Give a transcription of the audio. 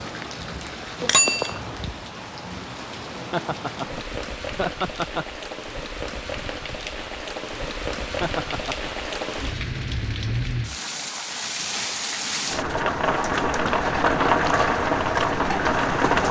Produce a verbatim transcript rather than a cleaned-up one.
(no speech)